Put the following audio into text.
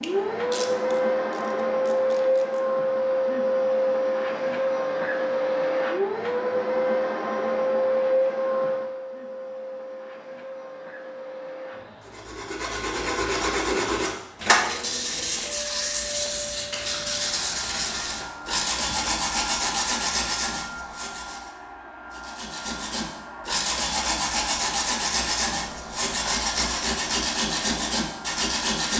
(no speech)